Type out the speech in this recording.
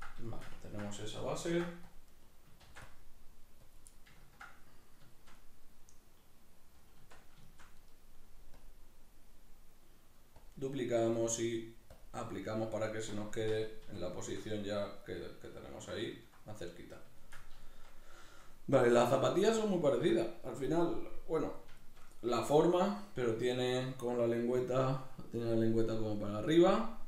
Vale, tenemos esa base. Duplicamos y aplicamos para que se nos quede en la posición ya que tenemos ahí, más cerquita. Vale, las zapatillas son muy parecidas. Al final, bueno, la forma, pero tienen con la lengüeta, tiene la lengüeta como para arriba,